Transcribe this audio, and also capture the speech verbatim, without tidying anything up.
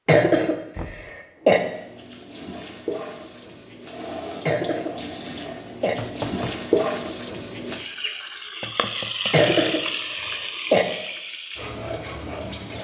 (no speech)